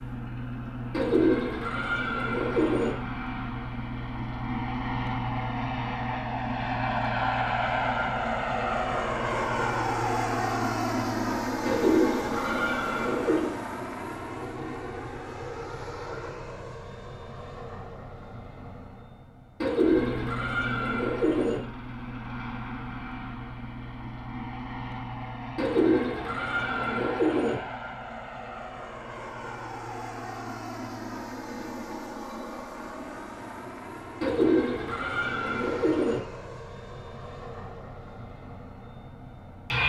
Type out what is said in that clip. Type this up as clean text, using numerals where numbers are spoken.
(no speech)